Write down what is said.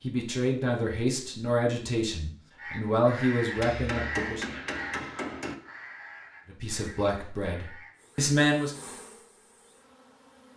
He betrayed neither haste nor agitation, and while he was wrapping up the bushel, a piece of black bread. This man was